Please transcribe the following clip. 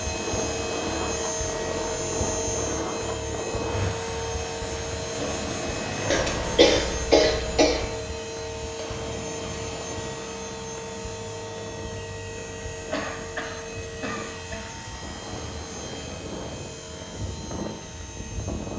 (no speech)